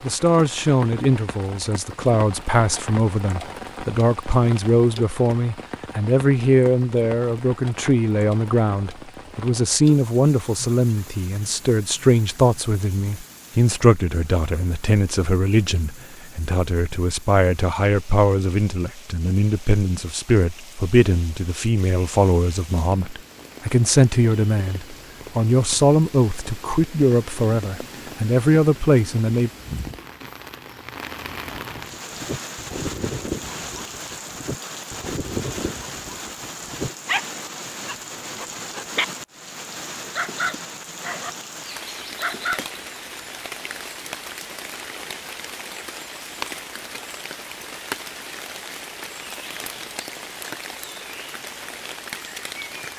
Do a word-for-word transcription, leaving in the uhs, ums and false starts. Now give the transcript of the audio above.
The stars shone at intervals as the clouds passed from over them. The dark pines rose before me, and every here and there a broken tree lay on the ground. It was a scene of wonderful solemnity, and stirred strange thoughts within me. He instructed her daughter in the tenets of her religion, and taught her to aspire to higher powers of intellect and an independence of spirit forbidden to the female followers of Muhammad. I consent to your demand, on your solemn oath to quit Europe forever, and every other place in the neighborhood.